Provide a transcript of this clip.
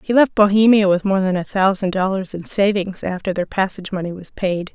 He left Bohemia with more than $1,000 in savings after their passage money was paid.